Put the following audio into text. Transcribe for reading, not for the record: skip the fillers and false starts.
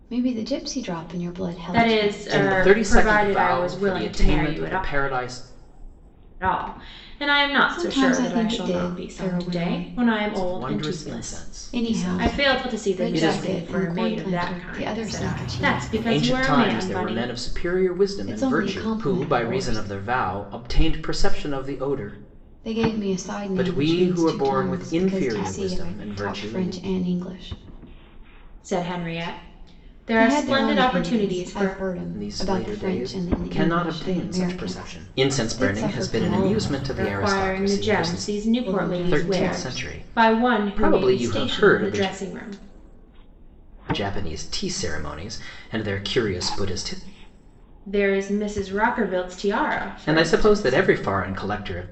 Maybe the gypsy drop in your blood helped. That is, provided I was willing to marry you at all. Paradise. And I am not so sure that I shall not be so today, when I am old and toothless. Anyhow, I failed to see that justice for a maid of that kind, said I. That's because you are a man, there were men of superior wisdom and virtue, who, by reason of their vow, obtained perception of the odor. They gave me a side name. But we who are born with inferior wisdom and virtue, French and English, said Henriette. There are splendid opportunities for these later days cannot obtain such perception. Incense burning has been an amusement to the aristocracy the gems these Newport ladies wear century. By one who probably you have heard of the dressing room. Japanese tea ceremonies and their curious Buddhist. There is Mrs. Rockervilt's tiara. And I suppose that every foreign collector of